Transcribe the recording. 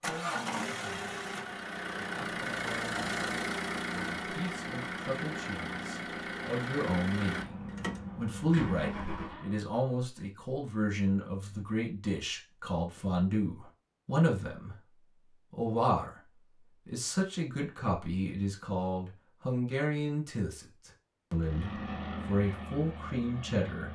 Peaceful, troubled chants of your own making. When fully ripe, it is almost a cold version of the great dish called fondue. One of them, Au Var, is such a good copy it is called Hungarian Tilsit. For a full cream cheddar